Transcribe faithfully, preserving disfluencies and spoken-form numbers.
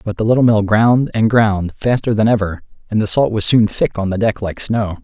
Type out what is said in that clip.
But the little mill ground and ground faster than ever, and the salt was soon thick on the deck like snow.